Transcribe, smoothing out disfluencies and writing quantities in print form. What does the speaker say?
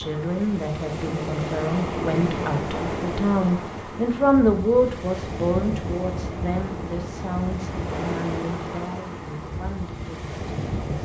Children that had been confirmed went out of the town, and from the wood was borne towards them the sounds of a money bag in one little step.